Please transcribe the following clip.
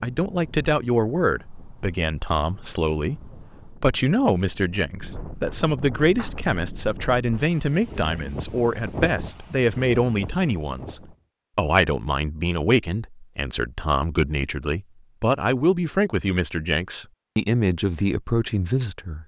"I don't like to doubt your word," began Tom slowly, "but you know, Mr. Jenks, that some of the greatest chemists have tried in vain to make diamonds, or at best, they have made only tiny ones." "Oh, I don't mind being awakened," answered Tom good-naturedly, "but I will be frank with you, Mr. Jenks." The image of the approaching visitor